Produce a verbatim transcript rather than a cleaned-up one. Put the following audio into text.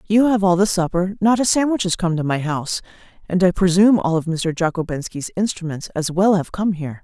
You have all the supper, not a sandwich has come to my house, and I presume all of Mister Jakubensky's instruments as well have come here.